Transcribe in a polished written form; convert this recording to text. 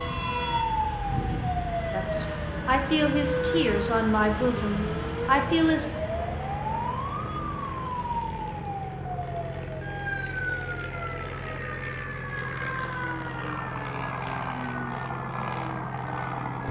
I feel his tears on my bosom. I feel his...